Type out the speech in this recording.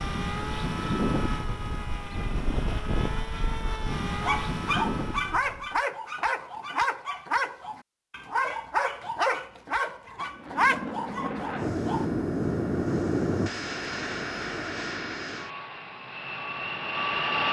(no speech)